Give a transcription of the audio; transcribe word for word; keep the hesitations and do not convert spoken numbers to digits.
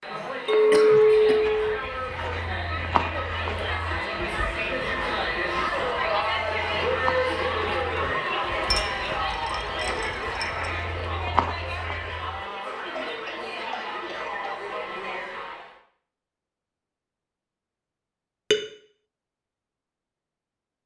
(no speech)